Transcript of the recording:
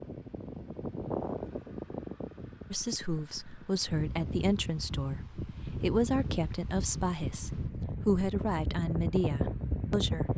Horse's hoofs was heard at the entrance door. It was our captain of Spahis, who had arrived on Medea.